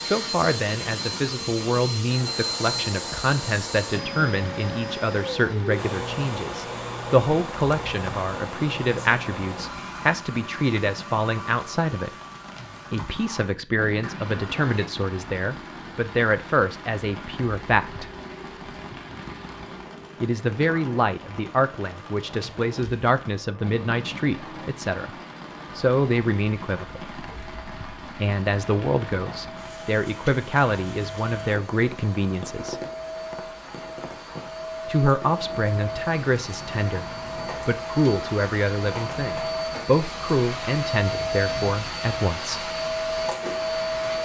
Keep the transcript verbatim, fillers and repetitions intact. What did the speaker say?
So far, then, as the physical world means the collection of contents that determine in each other certain regular changes, the whole collection of our appreciative attributes has to be treated as falling outside of it. A piece of experience of a determinate sort is there, but there at first as a pure fact. It is the very light of the arc lamp which displaces the darkness of the midnight street, et cetera. So they remain equivocal. And as the world goes, their equivocality is one of their great conveniences. To her offspring a tigress is tender, but cruel to every other living thing, both cruel and tender, therefore, at once.